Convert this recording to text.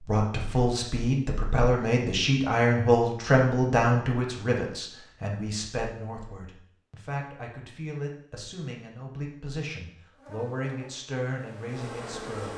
Brought to full speed, the propeller made the sheet iron hull tremble down to its rivets, and we sped northward. In fact, I could feel it assuming an oblique position, lowering its stern and raising its spur.